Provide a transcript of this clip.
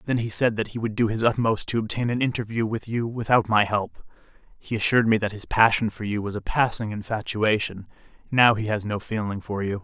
Then he said that he would do his utmost to obtain an interview with you without my help. He assured me that his passion for you was a passing infatuation. Now he has no feeling for you.